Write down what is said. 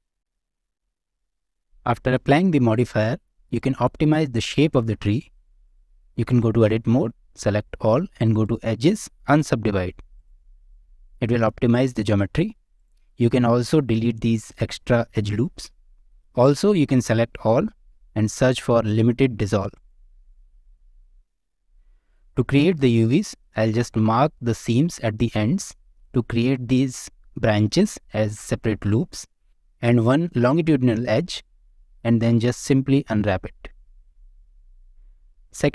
After applying the modifier, you can optimize the shape of the tree. You can go to Edit Mode, select All and go to Edges, Unsubdivide. It will optimize the geometry. You can also delete these extra edge loops. Also, you can select All and search for Limited Dissolve. To create the UVs, I'll just mark the seams at the ends to create these branches as separate loops and one longitudinal edge, and then just simply unwrap it.